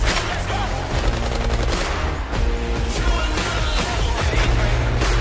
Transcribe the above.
(no speech)